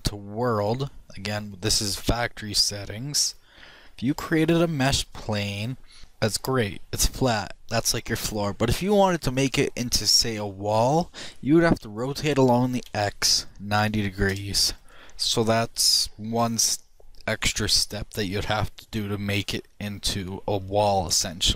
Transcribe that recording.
to world. Again, this is factory settings. If you created a mesh plane, that's great. It's flat. That's like your floor. But if you wanted to make it into, say, a wall, you would have to rotate along the X 90 degrees. So that's one extra step that you'd have to do to make it into a wall, essentially.